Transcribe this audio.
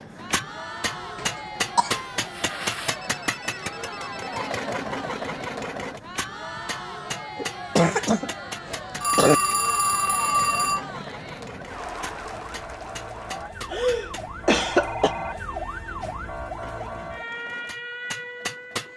(no speech)